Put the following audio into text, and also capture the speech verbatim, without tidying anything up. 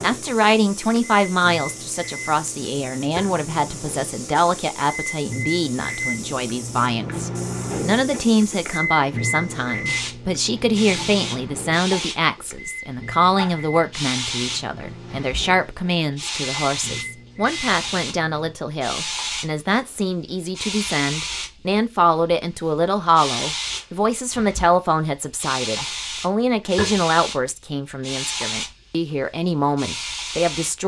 After riding twenty-five miles through such a frosty air, Nan would have had to possess a delicate appetite indeed not to enjoy these viands. None of the teams had come by for some time, but she could hear faintly the sound of the axes and the calling of the workmen to each other, and their sharp commands to the horses. One path went down a little hill, and as that seemed easy to descend, Nan followed it into a little hollow. The voices from the telephone had subsided. Only an occasional outburst came from the instrument. Be here any moment. They have destroyed